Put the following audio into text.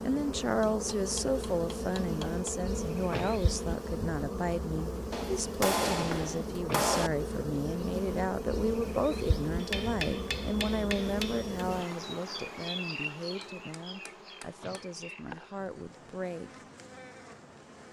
And then Charles, who is so full of fun and nonsense and who I always thought could not abide me, he spoke to me as if he was sorry for me and made it out that we were both ignorant alike. And when I remembered how I had looked at them and behaved to them, I felt as if my heart would break.